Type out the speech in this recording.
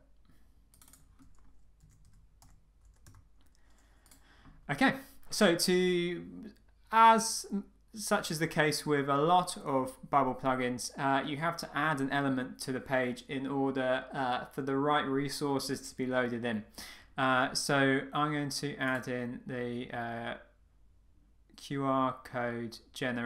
Okay, so such is the case with a lot of Bubble plugins, you have to add an element to the page in order for the right resources to be loaded in. So I'm going to add in the QR code generator.